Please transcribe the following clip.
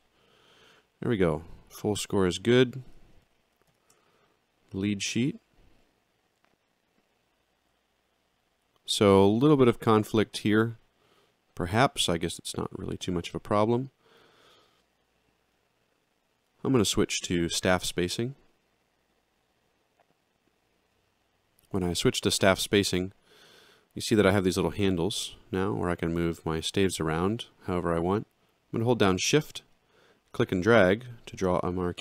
There we go. Full score is good. Lead sheet. So a little bit of conflict here. Perhaps, I guess it's not really too much of a problem. I'm going to switch to staff spacing. When I switch to staff spacing, you see that I have these little handles now where I can move my staves around however I want. I'm going to hold down Shift, click and drag to draw a marquee.